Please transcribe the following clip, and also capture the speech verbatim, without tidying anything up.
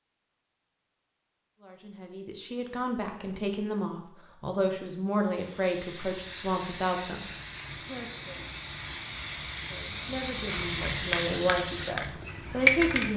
Large and heavy that she had gone back and taken them off, although she was mortally afraid to approach the swamp without them. Yes, dear. Never did me much money in life, he said, but I take it